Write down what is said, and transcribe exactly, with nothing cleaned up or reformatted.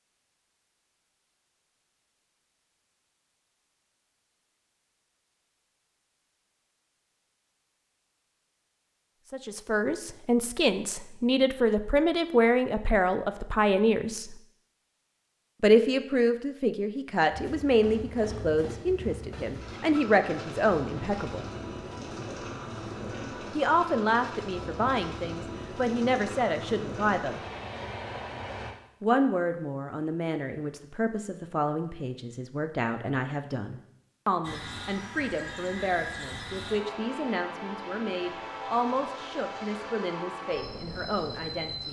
such as furs and skins needed for the primitive wearing apparel of the pioneers. But if he approved the figure he cut, it was mainly because clothes interested him, and he reckoned his own impeccable. He often laughed at me for buying things, but he never said I shouldn't buy them. One word more on the manner in which the purpose of the following pages is worked out, and I have done. Calmness and freedom from embarrassment with which these announcements were made almost shook Miss Belinda's faith in her own identity.